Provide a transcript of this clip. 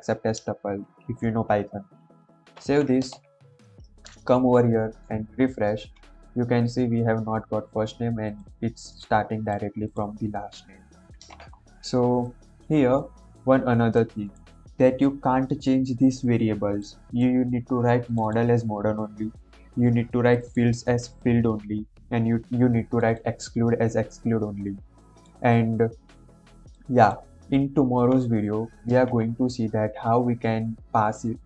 accept as tuple if you know Python. Save this, come over here and refresh. You can see we have not got first name and it's starting directly from the last name. So here one another thing, that you can't change these variables. You need to write model as model only, you need to write fields as field only, and you need to write exclude as exclude only. And yeah, in tomorrow's video we are going to see that how we can pass